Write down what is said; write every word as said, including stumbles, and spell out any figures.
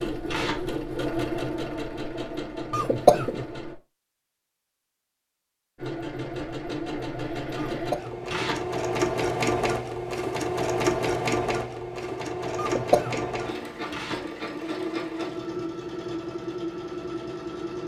(no speech)